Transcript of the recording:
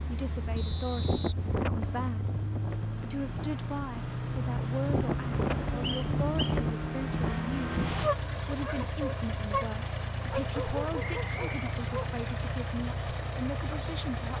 You disobeyed authority. That was bad. But to have stood by without word or act while the authority was brutally used would have been infinitely worse. Pity poor old Dixon couldn't be persuaded to give me up and look at a vision for her